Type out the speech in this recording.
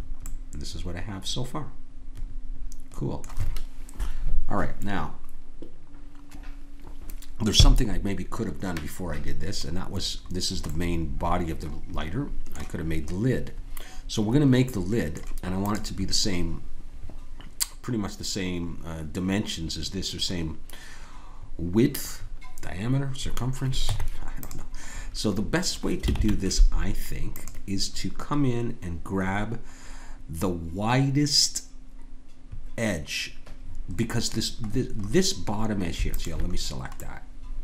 And this is what I have so far. Cool. All right, now there's something I maybe could have done before I did this, and that was, this is the main body of the lighter. I could have made the lid. So we're going to make the lid, and I want it to be the same, pretty much the same dimensions as this, or same width, diameter, circumference, I don't know. So the best way to do this, I think, is to come in and grab the widest edge, because this bottom edge here, so yeah, let me select that.